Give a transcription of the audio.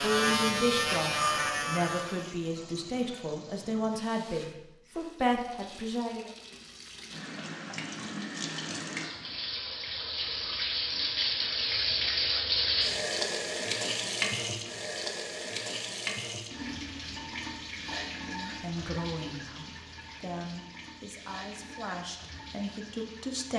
Only dishcloths never could be as distasteful as they once had been, for Beth had presided. And growing now. Then his eyes flashed and he took 2 steps.